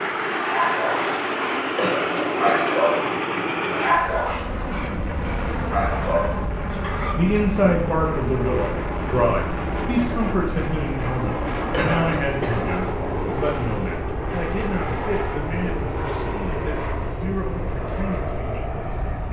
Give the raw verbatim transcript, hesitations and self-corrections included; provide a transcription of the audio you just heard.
The inside bark of the willow, dry. These comforts had made me humble, and now I had to drink out of it. But no matter. If I did not sit, the man would perceive that we were only pretending to be neighbors.